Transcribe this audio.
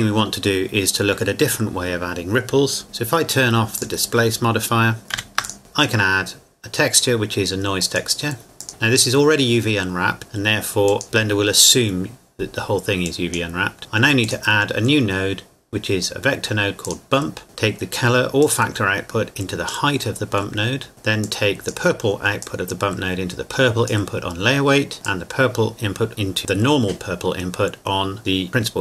we want to do is to look at a different way of adding ripples. So if I turn off the displace modifier, I can add a texture which is a noise texture. Now this is already UV unwrapped, and therefore Blender will assume that the whole thing is UV unwrapped. I now need to add a new node, which is a vector node called bump. Take the color or factor output into the height of the bump node, then take the purple output of the bump node into the purple input on layer weight, and the purple input into the normal purple input on the principal